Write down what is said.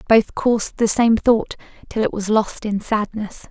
Both coursed the same thought till it was lost in sadness.